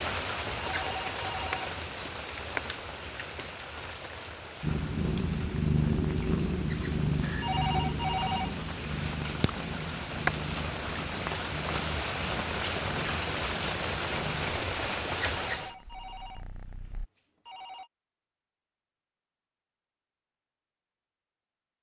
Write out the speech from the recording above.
(no speech)